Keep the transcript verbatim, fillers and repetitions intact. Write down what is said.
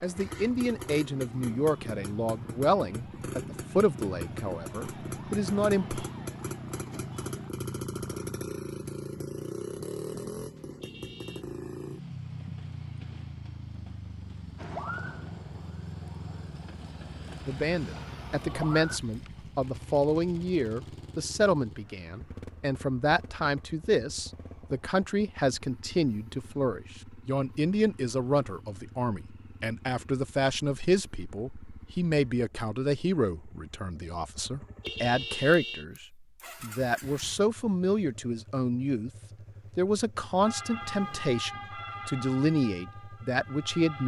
As the Indian agent of New York had a log dwelling at the foot of the lake, however, it is not impossible. Abandoned. At the commencement of the following year, the settlement began, and from that time to this, the country has continued to flourish. Yon Indian is a runter of the army, and after the fashion of his people, he may be accounted a hero, returned the officer. Add characters that were so familiar to his own youth, there was a constant temptation to delineate that which he had